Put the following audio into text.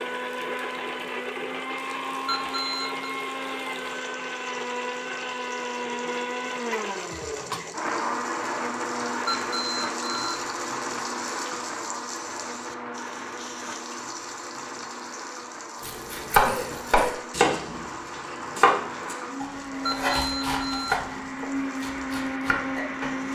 (no speech)